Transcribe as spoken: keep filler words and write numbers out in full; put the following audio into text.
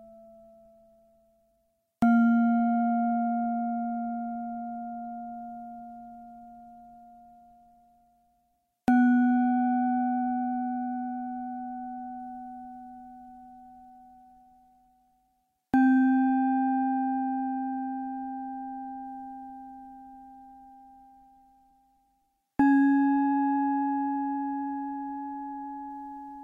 (no speech)